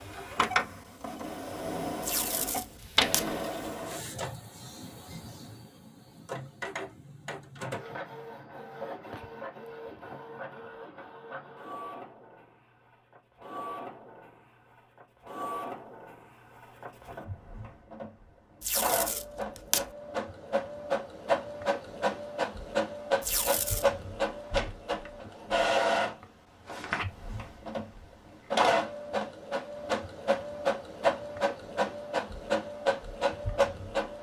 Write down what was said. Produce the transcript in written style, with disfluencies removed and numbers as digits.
(no speech)